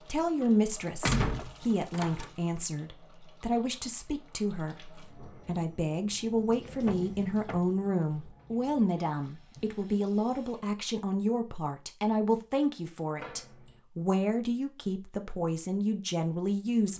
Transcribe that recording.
"Tell your mistress," he at length answered, "that I wish to speak to her, and I beg she will wait for me in her own room." "Well, madame, it will be a laudable action on your part, and I will thank you for it. Where do you keep the poison you generally use,